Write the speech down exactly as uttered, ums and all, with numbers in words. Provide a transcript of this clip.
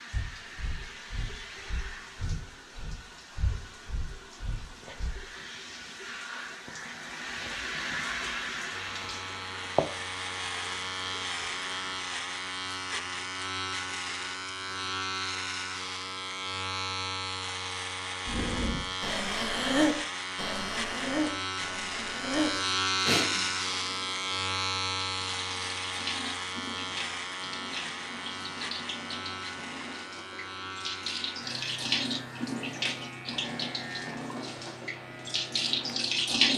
(no speech)